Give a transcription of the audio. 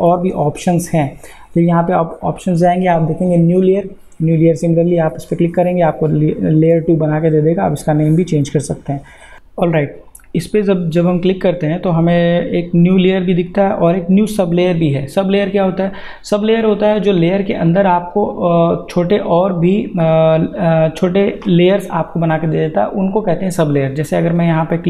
और भी ऑप्शंस हैं। तो यहाँ पे आप ऑप्शन जाएंगे, आप देखेंगे न्यू लेयर सिमिलरली आप इस पर क्लिक करेंगे, आपको लेयर 2 बना के दे देगा। आप इसका नेम भी चेंज कर सकते हैं। ऑलराइट, इस पर जब हम क्लिक करते हैं तो हमें एक न्यू लेयर भी दिखता है और एक न्यू सब लेयर भी है। सब लेयर क्या होता है? सब लेयर होता है जो लेयर के अंदर आपको छोटे लेयर्स आपको बना के दे देता है, उनको कहते हैं सब लेयर। जैसे अगर मैं यहाँ पे